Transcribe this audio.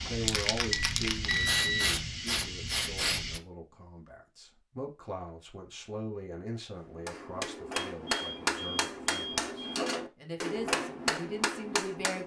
They were always busy keeping it going in their little combats. Smoke clouds went slowly and insolently across the field like observant fighters. And if it is, he didn't seem to be very